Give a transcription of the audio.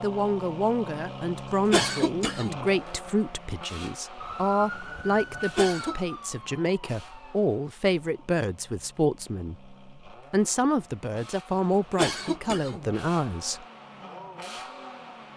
The wonga wonga and bronzewing and great fruit pigeons are, like the bald pates of Jamaica, all favourite birds with sportsmen. And some of the birds are far more brightly coloured than ours.